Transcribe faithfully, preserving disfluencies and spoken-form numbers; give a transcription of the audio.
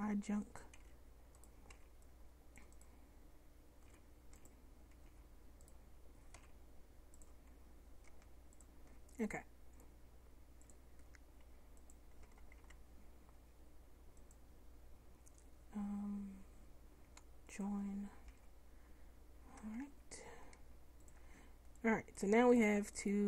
adjunct. Okay. Um, join. All right. All right. So now we have to